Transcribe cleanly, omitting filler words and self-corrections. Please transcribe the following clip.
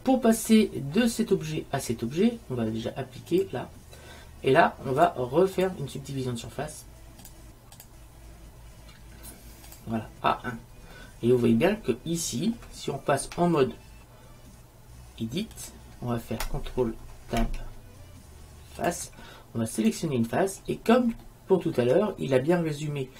Pour passer de cet objet à cet objet, on va déjà appliquer là. Et là, on va refaire une subdivision de surface. Voilà, A1. Et vous voyez bien que ici, si on passe en mode Edit, on va faire CTRL Tab face. On va sélectionner une face. Et comme pour tout à l'heure, il a bien résumé